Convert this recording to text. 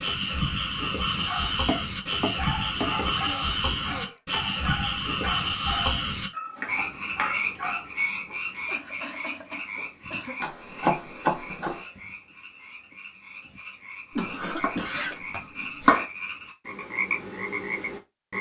(no speech)